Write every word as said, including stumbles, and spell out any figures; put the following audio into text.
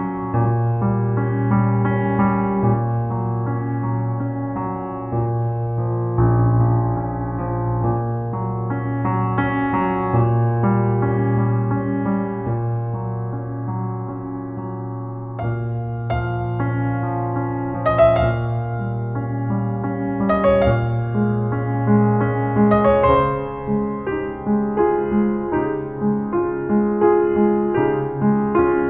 (no speech)